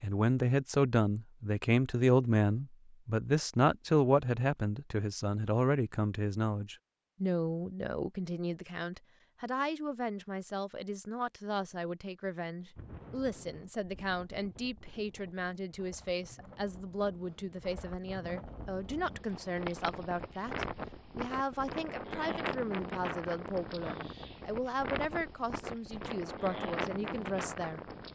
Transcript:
And when they had so done, they came to the old man, but this not till what had happened to his son had already come to his knowledge. No, continued the Count. Had I to avenge myself, it is not thus I would take revenge. Listen, said the Count, and deep hatred mounted to his face, as the blood would to the face of any other. Oh, do not concern yourself about that. We have, I think, a private room in the Plaza del Popolo. I will have whatever costumes you choose brought to us, and you can dress there.